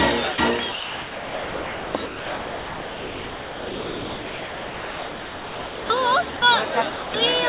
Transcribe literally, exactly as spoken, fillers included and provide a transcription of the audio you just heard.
(no speech)